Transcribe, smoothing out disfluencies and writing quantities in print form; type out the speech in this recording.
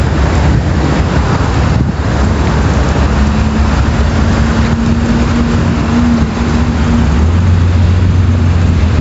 (no speech)